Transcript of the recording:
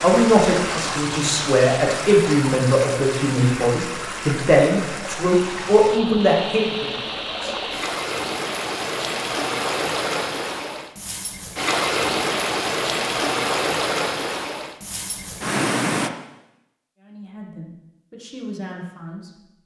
Are we not accustomed to swear at every member of the human body? The belly, throat, or even the head? I only had them, but she was out of funds.